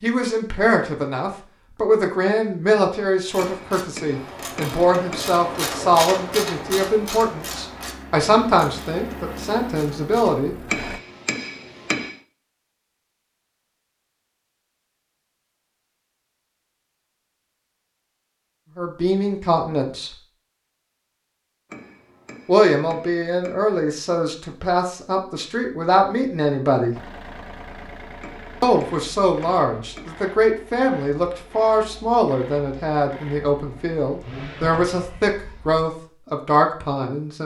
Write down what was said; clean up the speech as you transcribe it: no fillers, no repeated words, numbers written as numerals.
He was imperative enough, but with a grand military sort of courtesy, and bore himself with solemn dignity of importance. I sometimes think that Santan's ability her beaming countenance. William will be in early so's to pass up the street without meeting anybody. The grove was so large that the great family looked far smaller than it had in the open field. There was a thick growth of dark pines